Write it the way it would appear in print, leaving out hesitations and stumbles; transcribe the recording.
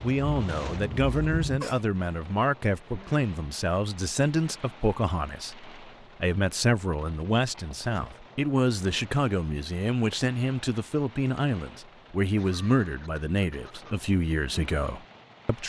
We all know that governors and other men of mark have proclaimed themselves descendants of Pocahontas. I have met several in the West and South. It was the Chicago Museum which sent him to the Philippine Islands, where he was murdered by the natives a few years ago.